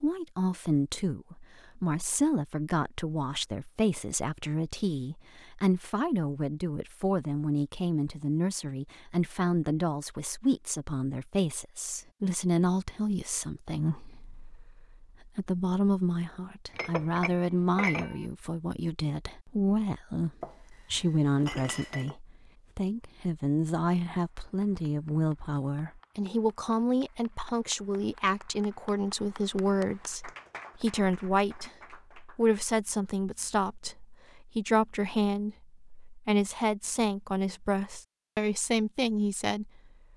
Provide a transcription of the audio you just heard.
Quite often, too, Marcella forgot to wash their faces after a tea, and Fido would do it for them when he came into the nursery and found the dolls with sweets upon their faces. Listen, and I'll tell you something. At the bottom of my heart, I rather admire you for what you did. Well, she went on presently, thank heavens I have plenty of willpower. And he will calmly and punctually act in accordance with his words. He turned white, would have said something but stopped. He dropped her hand, and his head sank on his breast. Very same thing, he said.